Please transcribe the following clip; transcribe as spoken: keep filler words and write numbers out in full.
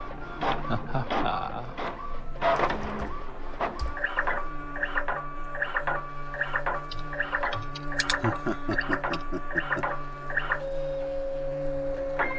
(no speech)